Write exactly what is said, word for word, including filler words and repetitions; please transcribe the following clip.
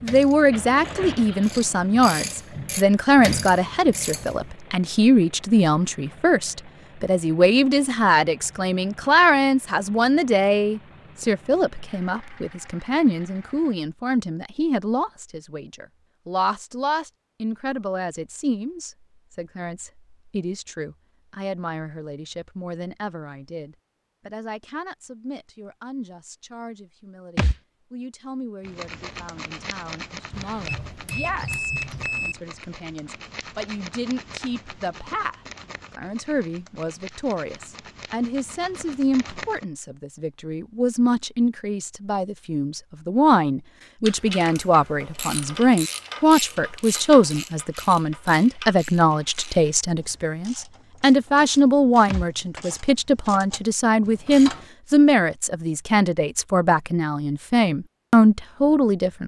They were exactly even for some yards. Then Clarence got ahead of Sir Philip, and he reached the elm tree first. But as he waved his hat, exclaiming, "Clarence has won the day," Sir Philip came up with his companions and coolly informed him that he had lost his wager. "Lost, lost? Incredible as it seems," said Clarence, "it is true. I admire her ladyship more than ever I did. But as I cannot submit to your unjust charge of humility, will you tell me where you are to be found in town tomorrow?" "Yes," answered his companions, "but you didn't keep the path." Clarence Hervey was victorious, and his sense of the importance of this victory was much increased by the fumes of the wine, which began to operate upon his brain. Rochfort was chosen as the common friend of acknowledged taste and experience, and a fashionable wine merchant was pitched upon to decide with him the merits of these candidates for bacchanalian fame. Totally different